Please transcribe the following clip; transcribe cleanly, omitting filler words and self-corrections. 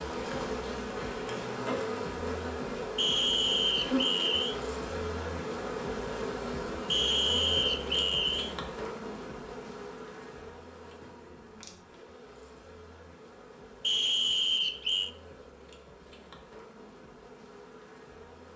(no speech)